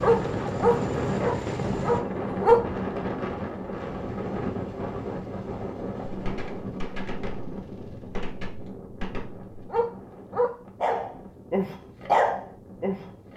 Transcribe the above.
(no speech)